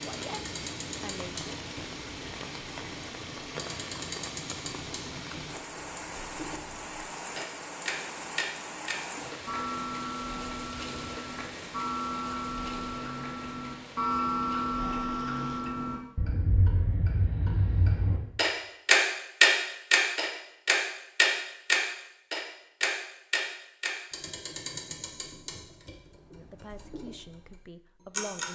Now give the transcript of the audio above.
Amazing. The persecution could be of long